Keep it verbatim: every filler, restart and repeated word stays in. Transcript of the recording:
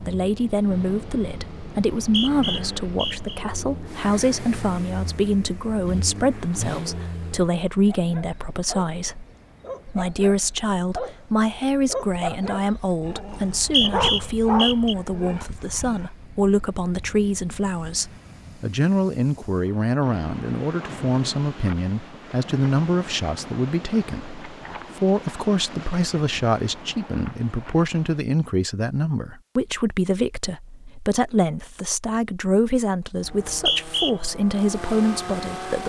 The lady then removed the lid, and it was marvellous to watch the castle, houses and farmyards begin to grow and spread themselves till they had regained their proper size. My dearest child, my hair is grey and I am old, and soon I shall feel no more the warmth of the sun, or look upon the trees and flowers. A general inquiry ran around in order to form some opinion as to the number of shots that would be taken. For, of course, the price of a shot is cheapened in proportion to the increase of that number. Which would be the victor? But at length the stag drove his antlers with such force into his opponent's body that the